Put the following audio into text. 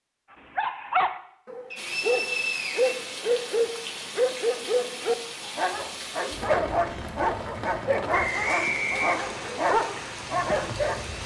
(no speech)